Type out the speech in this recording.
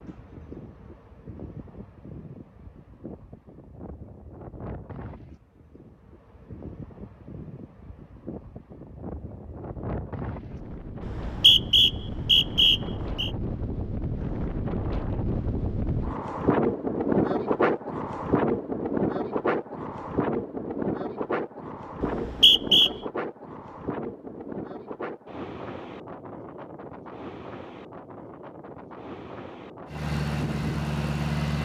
(no speech)